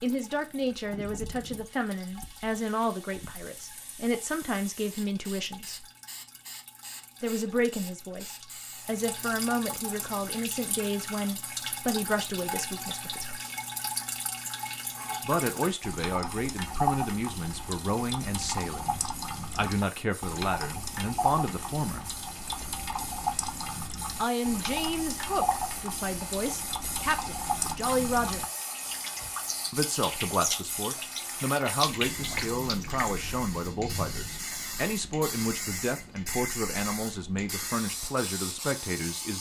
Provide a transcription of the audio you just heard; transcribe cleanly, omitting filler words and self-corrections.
In his dark nature there was a touch of the feminine, as in all the great pirates, and it sometimes gave him intuitions. There was a break in his voice, as if for a moment he recalled innocent days when... But he brushed away this weakness with his foot. But at Oyster Bay are great and permanent amusements for rowing and sailing. I do not care for the latter, and am fond of the former. I am James Cook, replied the voice, Captain of Jolly Roger. Of itself to bless the sport, no matter how great the skill and prowess shown by the bullfighters. Any sport in which the death and torture of animals is made to furnish pleasure to the spectators is